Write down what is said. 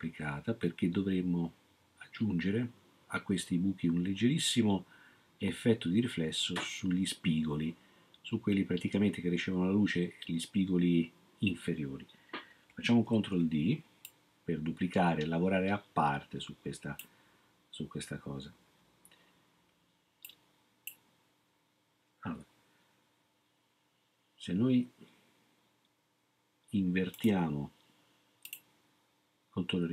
applicata, perché dovremmo aggiungere a questi buchi un leggerissimo effetto di riflesso sugli spigoli, su quelli praticamente che ricevono la luce, gli spigoli inferiori. Facciamo un CTRL D per duplicare e lavorare a parte su questa cosa. Allora, se noi invertiamo CTRL